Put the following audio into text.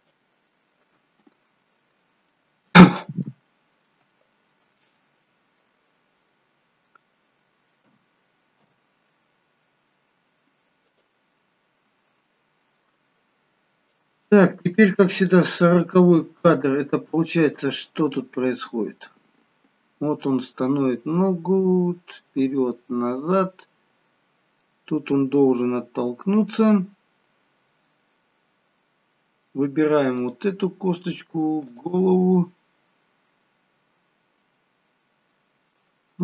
Так, теперь, как всегда, 40-й кадр. Это получается, что тут происходит. Вот он становит ногу вперед, назад. Тут он должен оттолкнуться. Выбираем вот эту косточку, голову.